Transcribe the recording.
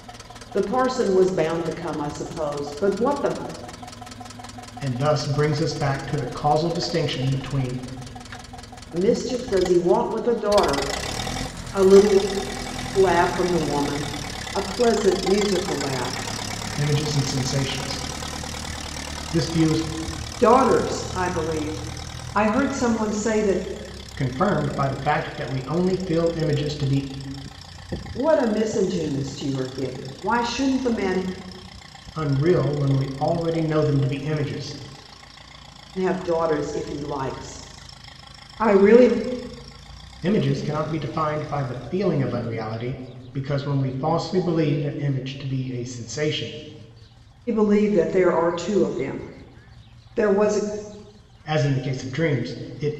The parson was bound to come, I suppose, but what the... And thus brings us back to the causal distinction between... Mischief does he want with a daughter? A little laugh from the woman, a pleasant musical laugh. Images and sensations. This view is... Daughters, I believe. I heard someone say that... Confirmed by the fact that we only feel images to be... What a misogynist you are giving. Why shouldn't the men... Unreal when we already know them to be images. And have daughters if he likes. I really... Images cannot be defined by the feeling of unreality, because when we falsely believe an image to be a sensation... We believe that there are two of them. There was a... As in the case of dreams, it